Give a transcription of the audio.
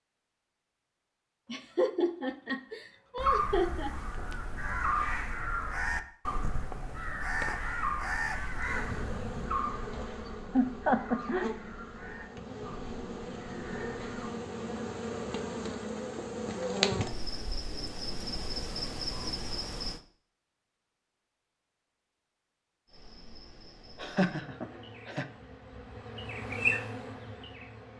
(no speech)